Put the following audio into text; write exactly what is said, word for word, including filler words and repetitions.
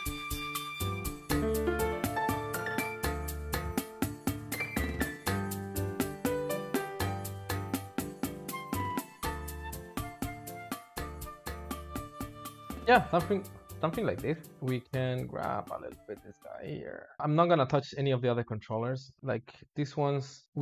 Yeah, something something like this. We can grab a little bit this guy here. I'm not gonna touch any of the other controllers. Like these ones